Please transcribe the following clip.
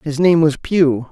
His name was Pew.